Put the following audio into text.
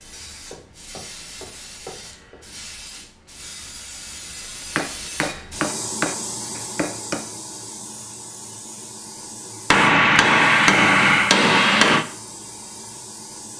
(no speech)